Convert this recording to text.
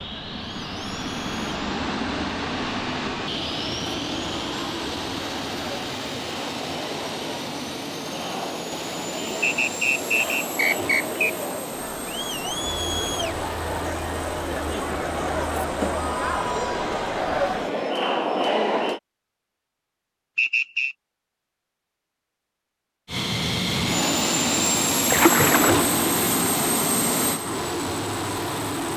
(no speech)